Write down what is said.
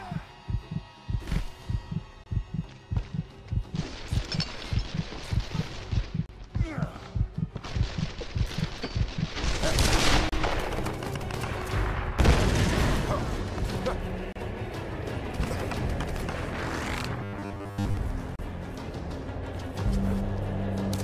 (no speech)